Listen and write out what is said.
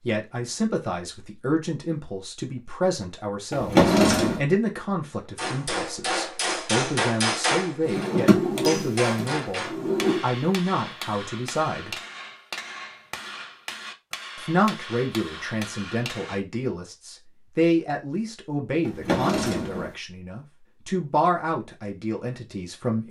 Yet I sympathize with the urgent impulse to be present ourselves, and in the conflict of impulses, both of them so vague, yet both of them noble, I know not how to decide. If not regular transcendental idealists, they at least obey the Kantian direction enough to bar out ideal entities from